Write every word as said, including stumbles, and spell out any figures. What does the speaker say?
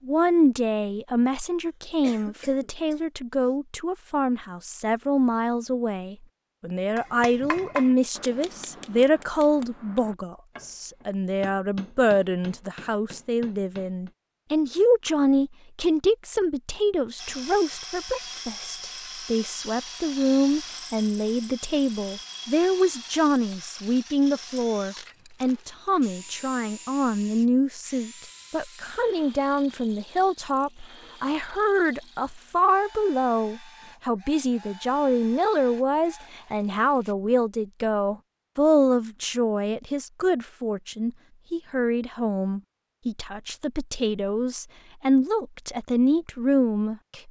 One day, a messenger came for the tailor to go to a farmhouse several miles away. When they are idle and mischievous, they are called boggarts, and they are a burden to the house they live in. And you, Johnny, can dig some potatoes to roast for breakfast. They swept the room and laid the table. There was Johnny sweeping the floor, and Tommy trying on the new suit. But coming down from the hilltop, I heard afar below how busy the jolly miller was, and how the wheel did go. Full of joy at his good fortune, he hurried home. He touched the potatoes, and looked at the neat room.